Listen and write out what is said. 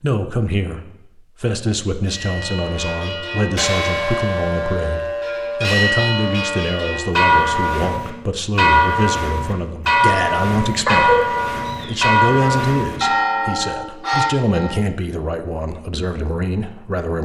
No, come here. Festus, with Miss Johnson on his arm, led the sergeant quickly along the parade, and by the time they reached the Narrows, the lovers who walked, but slowly, were visible in front of them. Dad, I won't explain. It shall go as it is, he said. This gentleman can't be the right one, observed a Marine, rather